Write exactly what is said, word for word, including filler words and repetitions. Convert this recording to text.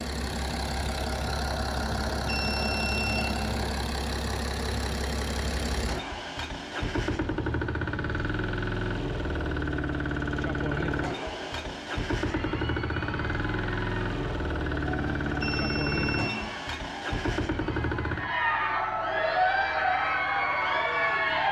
(no speech)